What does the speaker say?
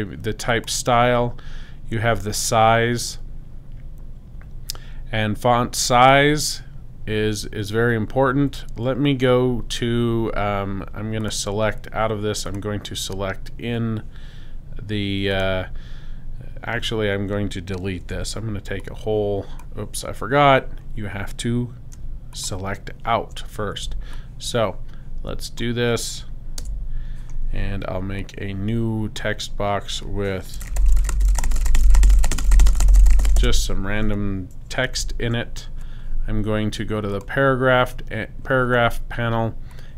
the type style, you have the size, and font size is very important. Let me go to I'm going to select out of this. I'm going to select in the actually I'm going to delete this. I'm going to take a whole, oops, I forgot, you have to select out first. So let's do this, and I'll make a new text box with just some random text in it. I'm going to go to the paragraph panel,